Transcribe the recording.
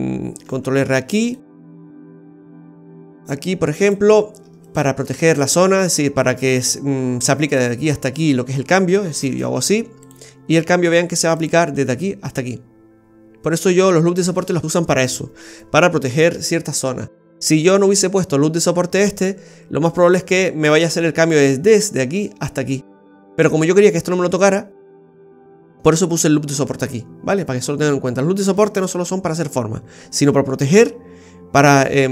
Control R aquí. Aquí, por ejemplo, para proteger la zona, es decir, para que se aplique desde aquí hasta aquí lo que es el cambio. Es decir, yo hago así. Y el cambio, vean que se va a aplicar desde aquí hasta aquí. Por eso los loops de soporte los usan para eso, para proteger ciertas zonas. Si yo no hubiese puesto loop de soporte lo más probable es que me vaya a hacer el cambio desde aquí hasta aquí. Pero como yo quería que esto no me lo tocara, por eso puse el loop de soporte aquí, ¿vale? Para que solo tengan en cuenta. Los loops de soporte no solo son para hacer formas, sino para proteger, para